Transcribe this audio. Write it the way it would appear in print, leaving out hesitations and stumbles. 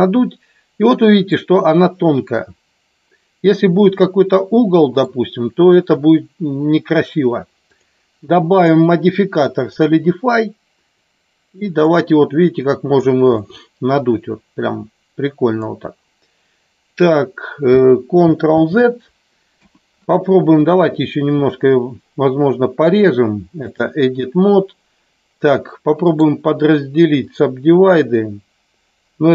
надуть. И вот вы видите, что она тонкая. Если будет какой-то угол, допустим, то это будет некрасиво. Добавим модификатор Solidify. И давайте, вот видите, как можем его надуть. Вот прям прикольно вот так. Так, Ctrl-Z. Попробуем, давайте еще немножко, возможно, порежем. Это Edit Mode. Так, попробуем подразделить Subdivide.